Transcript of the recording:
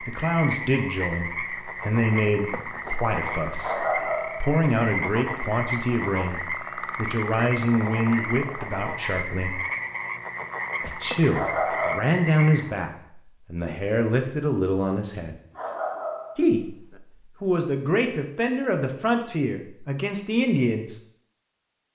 The clowns did join, and they made quite a fuss, pouring out a great quantity of rain, which a rising wind whipped about sharply. A chill ran down his back, and the hair lifted a little on his head. He, who was the great defender of the frontier against the Indians!